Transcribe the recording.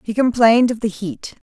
He complained of the heat.